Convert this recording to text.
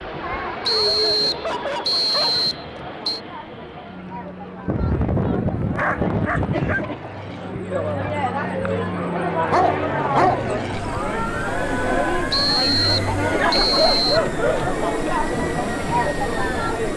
(no speech)